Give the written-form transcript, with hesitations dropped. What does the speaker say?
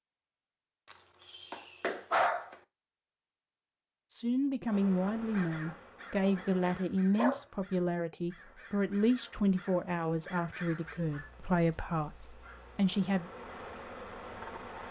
Soon becoming widely known, gave the latter immense popularity for at least 24 hours after it occurred, play a part, and she had